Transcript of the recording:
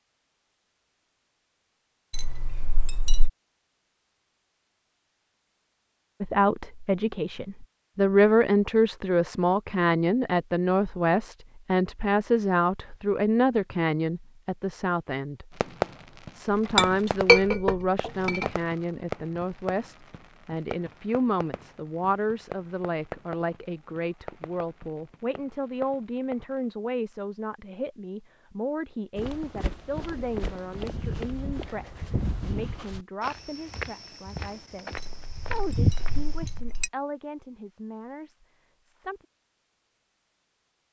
Without education. The river enters through a small canyon at the northwest and passes out through another canyon at the south end. Sometimes the wind will rush down the canyon at the northwest, and in a few moments the waters of the lake are like a great whirlpool. Wait until the old demon turns away so's not to hit me. Mord, he aims at a silver dangler on Mr. Injun's breast, and makes him drop in his tracks, like I said. So distinguished and elegant in his manners, something